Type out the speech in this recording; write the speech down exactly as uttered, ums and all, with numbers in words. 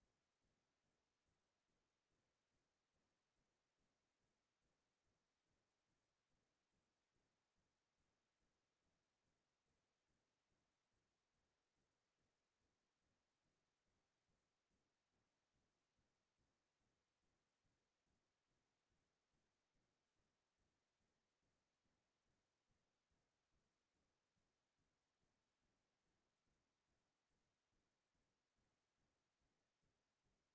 (no speech)